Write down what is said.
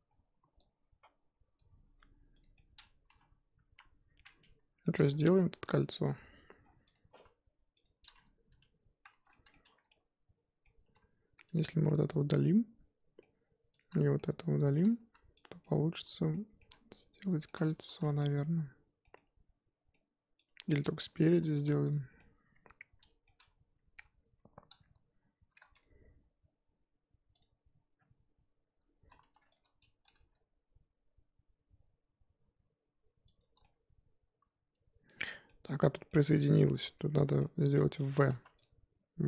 Ну что, сделаем тут кольцо. Если мы вот это удалим и вот это удалим, то получится сделать кольцо, наверное. Или только спереди сделаем. Так, а тут присоединилось. Тут надо сделать V.